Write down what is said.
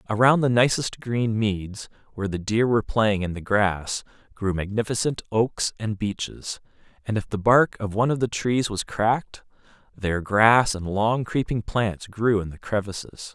Around the nicest green meads, where the deer were playing in the grass, grew magnificent oaks and beeches, and if the bark of one of the trees was cracked, there grass and long creeping plants grew in the crevices.